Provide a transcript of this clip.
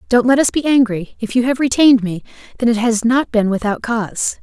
Don't let us be angry. If you have retained me, then it has not been without cause.